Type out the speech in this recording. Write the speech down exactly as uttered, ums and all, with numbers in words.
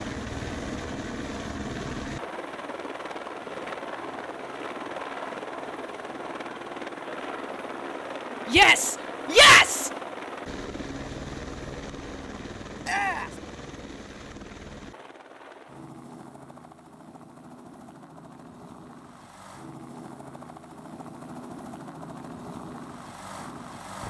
Yes! Yes! Ah!